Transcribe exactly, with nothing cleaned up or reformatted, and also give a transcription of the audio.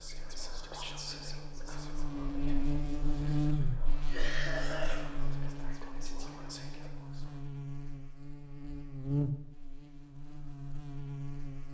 (no speech)